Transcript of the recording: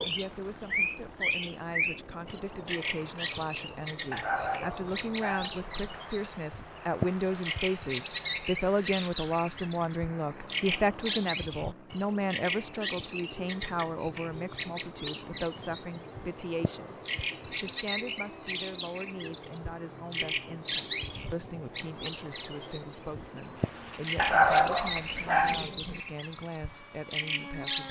and yet there was something fitful in the eyes which contradicted the occasional flash of energy. After looking round with quick fierceness at windows and faces, they fell again with a lost and wandering look. The effect was inevitable. No man ever struggled to retain power over a mixed multitude without suffering vitiation. His standard must be their lower needs and not his own best insight. Listening with keen interest to a single spokesman, and yet from time to time turning around with a scanning glance at any new passerby.